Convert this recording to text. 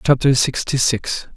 Chapter 66.